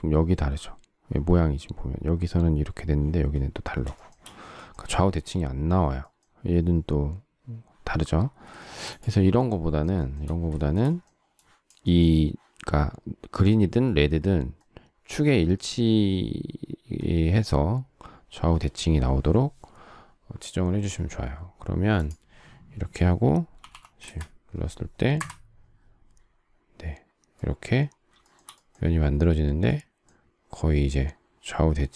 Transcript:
여기 다르죠. 모양이 지금 보면 여기서는 이렇게 됐는데 여기는 또 다르고, 그러니까 좌우 대칭이 안 나와요. 얘는 또 다르죠. 그래서 이런 거보다는 그러니까 그린이든 레드든 축에 일치해서 좌우 대칭이 나오도록 지정을 해주시면 좋아요. 그러면 이렇게 하고 눌렀을 때 이렇게 면이 만들어지는데 거의 이제 좌우 대칭